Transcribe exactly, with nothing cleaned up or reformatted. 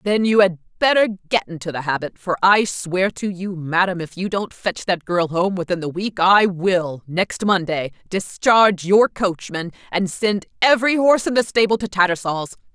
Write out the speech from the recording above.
Then you had better get into the habit, for I swear to you, madam, if you don't fetch that girl home within the week, I will, next Monday, discharge your coachman and send every horse in the stable to Tattersall's.